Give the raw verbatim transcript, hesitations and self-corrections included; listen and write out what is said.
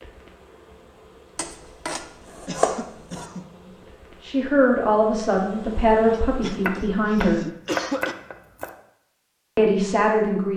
She heard all of a sudden the patter of puppy feet behind her. Eddie, saddened and grieved.